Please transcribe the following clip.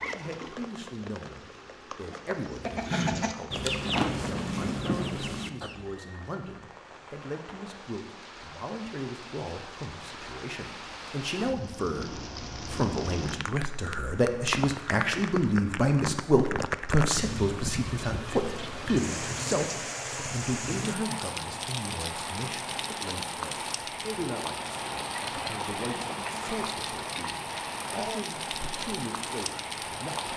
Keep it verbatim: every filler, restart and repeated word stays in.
I had previously known that everyone knew how effective some unfounded suspicions of yours in London had led to Miss Brooke's voluntary withdrawal from the situation. And she now inferred, from the language addressed to her, that she was actually believed by Miss Gwilt to have set those proceedings on foot, doing it herself, and to aid her governess in your explanation. At length, they do not like this, because the rights of the source of her being, all peculiar flavor, not